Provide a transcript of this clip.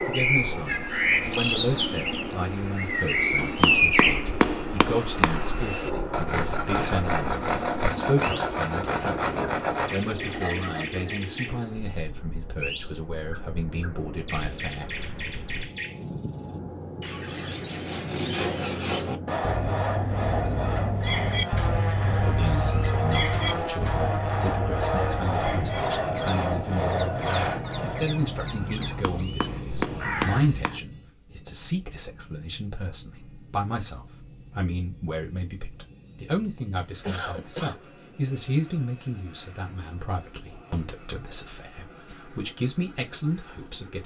Give me a sign. When the light step, tidy and unclothed, came to his feet, he dodged in skillfully towards the big tent wall, and spoke up almost jovially, almost before the man gazing supinely ahead from his perch was aware of having been boarded by a fare. At the innocence of the master of the children, Tip-a-Grip's expanded even more. Instead of instructing him to go on with his case, my intention is to seek this explanation personally, by myself. I mean, where it may be picked. The only thing I've discovered by myself is that he has been making use of that man privately, conduct of this affair, which gives me excellent hopes of getting